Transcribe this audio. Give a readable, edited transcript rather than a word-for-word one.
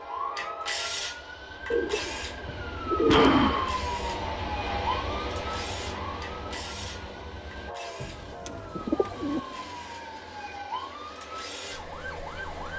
(no speech)